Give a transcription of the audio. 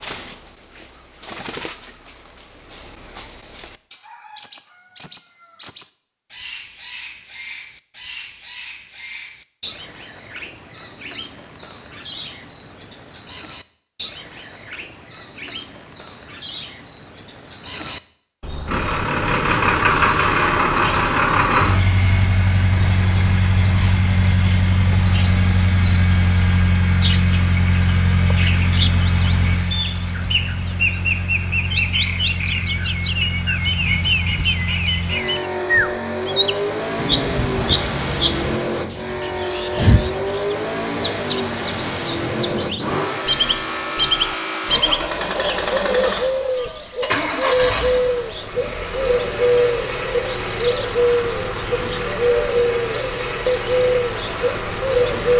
(no speech)